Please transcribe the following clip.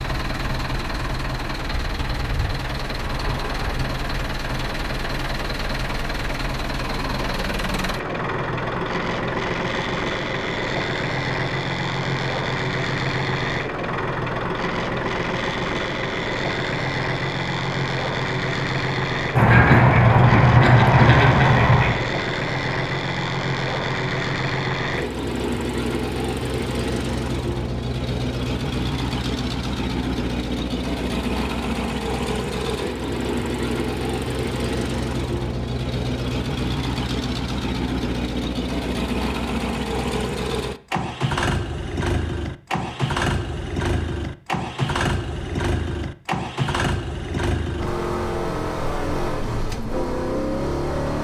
(no speech)